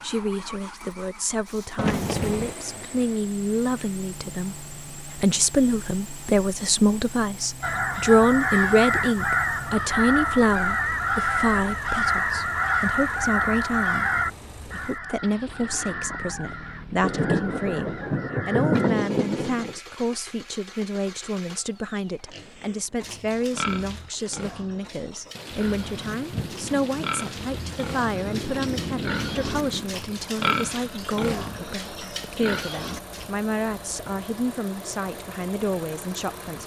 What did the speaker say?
She reiterated the words several times, her lips clinging lovingly to them. And just below them there was a small device, drawn in red ink, a tiny flower with 5 petals. And hope is our great ally, a hope that never forsakes a prisoner, that of getting free. An old man and a fat, coarse-featured, middle-aged woman stood behind it and dispensed various noxious-looking liquors. In winter-time, Snow White sat tight to the fire and put on the kettle, after polishing it until it was like gold for breath. Clear to them, my Marats are hidden from sight behind the doorways and shop fronts